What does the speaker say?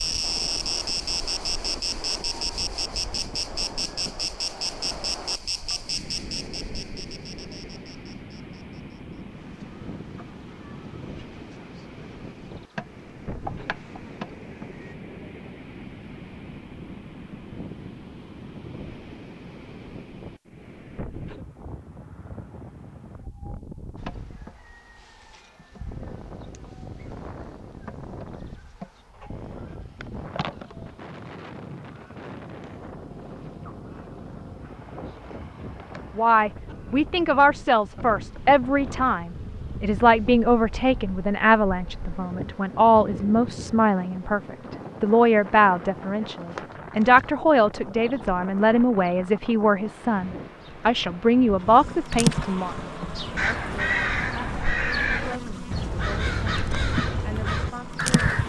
Why, we think of ourselves first, every time. It is like being overtaken with an avalanche at the moment when all is most smiling and perfect. The lawyer bowed deferentially, and Dr. Hoyle took David's arm and led him away as if he were his son. I shall bring you a box of paints tomorrow.